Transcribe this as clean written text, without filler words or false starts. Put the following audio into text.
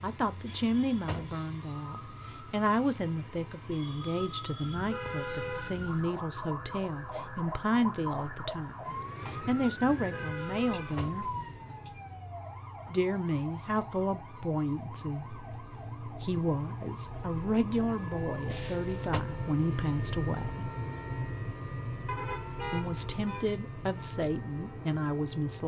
I thought the chimney might have burned out, and I was in the thick of being engaged to the night clerk at the Singing Needles Hotel in Pineville at the time, and there's no regular mail there. Dear me, how full of buoyancy! He was a regular boy at 35 when he passed away, and was tempted of Satan, and I was misled.